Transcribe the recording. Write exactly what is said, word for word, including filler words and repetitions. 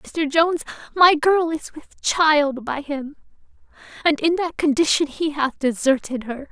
Mister Jones, my girl is with child by him, and in that condition he hath deserted her.